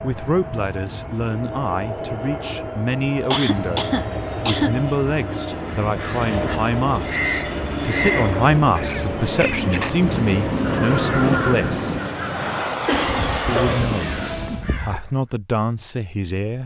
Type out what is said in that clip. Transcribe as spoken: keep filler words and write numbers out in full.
With rope ladders learn I to reach many a window. With nimble legs that I climb high masts. To sit on high masts of perception seemed to me no small bliss. Who would know? Hath not the dancer his ear?